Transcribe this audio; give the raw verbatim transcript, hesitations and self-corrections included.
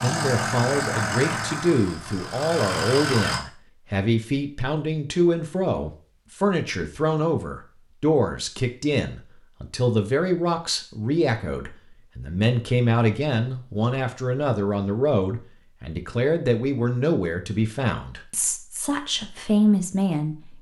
Then there followed a great to-do through all our old inn, heavy feet pounding to and fro, furniture thrown over, doors kicked in, until the very rocks re-echoed, and the men came out again, one after another on the road, and declared that we were nowhere to be found. Such a famous man.